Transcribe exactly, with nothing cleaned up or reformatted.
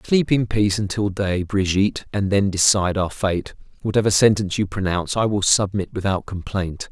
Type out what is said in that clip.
Sleep in peace until day, Brigitte, and then decide our fate. Whatever sentence you pronounce, I will submit without complaint.